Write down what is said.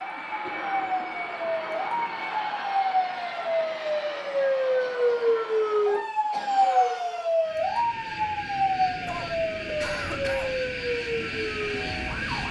(no speech)